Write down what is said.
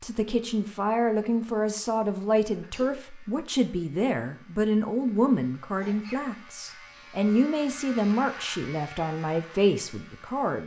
to the kitchen fire looking for a sod of lighted turf. What should be there but an old woman carding flax? And you may see the marks she left on my face with the cards.